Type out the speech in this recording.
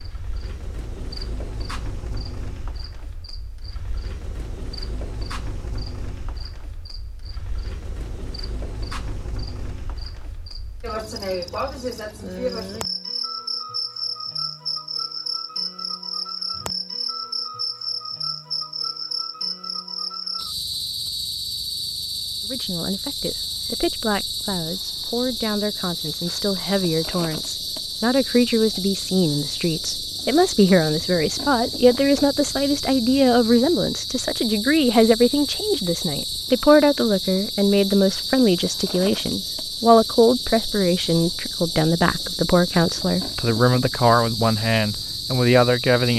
Was zu schnell gebaut ist, wir setzen 4 Stunden. Original and effective. The pitch-black clouds poured down their contents in still heavier torrents. Not a creature was to be seen in the streets. It must be here on this very spot, yet there is not the slightest idea of resemblance. To such a degree has everything changed this night. They poured out the liquor and made the most friendly gesticulations, while a cold perspiration trickled down the back of the poor counselor. To the rim of the car with one hand, and with the other gathering